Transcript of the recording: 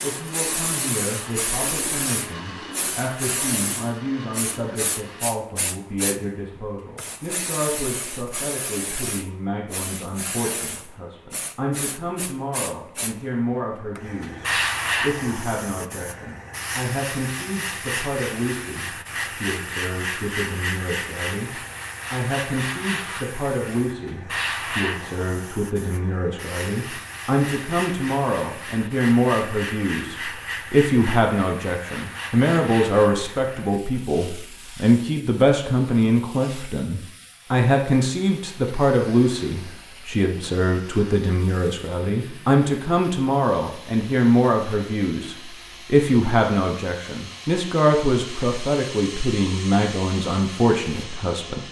It will come here with public permission. After seeing, my views on the subject of Paulton will be at your disposal. Miss Garth was prophetically pitying Magdalene's unfortunate husband. I'm to come tomorrow and hear more of her views, if you have no objection. I have conceived the part of Lucy, she observed with a demure gravity. I have conceived the part of Lucy, she observed with the demurest gravity. I'm to come tomorrow and hear more of her views, if you have no objection. The Marrables are a respectable people, and keep the best company in Clifton. I have conceived the part of Lucy, she observed with the demurest gravity. I'm to come tomorrow and hear more of her views, if you have no objection. Miss Garth was prophetically pitying Magdalene's unfortunate husband.